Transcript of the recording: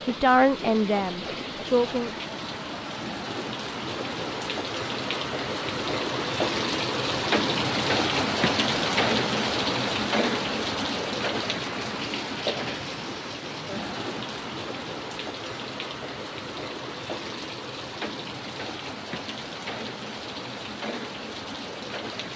Return and them, choking.